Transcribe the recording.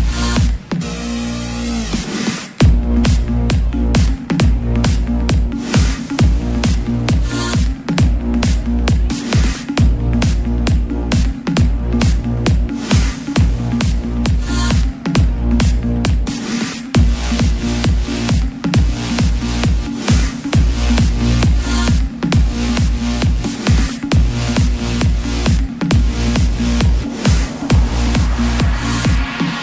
(no speech)